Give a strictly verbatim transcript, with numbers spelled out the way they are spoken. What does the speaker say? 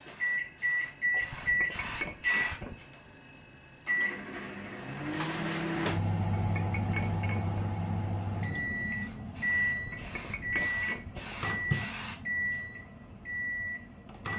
(no speech)